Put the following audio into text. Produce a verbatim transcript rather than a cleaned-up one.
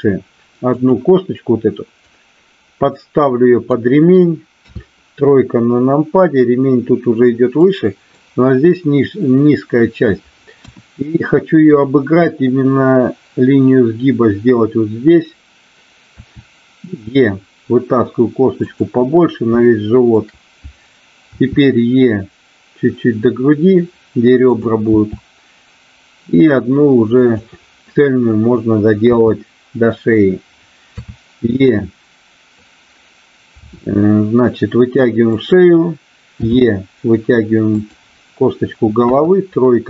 одну косточку вот эту, подставлю ее под ремень. Тройка на нампаде, ремень тут уже идет выше, но здесь низ, низкая часть. И хочу ее обыграть, именно линию сгиба сделать вот здесь. Е. Вытаскиваю косточку побольше на весь живот. Теперь Е чуть-чуть до груди, где ребра будут. И одну уже цельную можно заделывать до шеи. Е. Значит, вытягиваем шею. Е. Вытягиваем косточку головы. Тройка.